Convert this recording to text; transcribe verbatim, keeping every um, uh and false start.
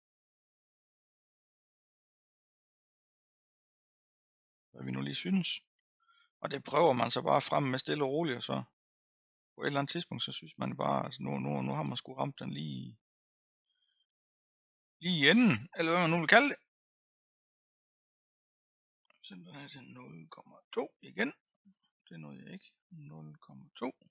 Hvad vi nu lige synes. Og det prøver man så bare frem med stille og roligt, og så på et eller andet tidspunkt, så synes man bare, altså nu, nu, nu har man sgu ramt den lige, lige i enden, eller hvad man nu vil kalde det. Så er det nul komma to igen. Det nåede jeg ikke. nul komma to.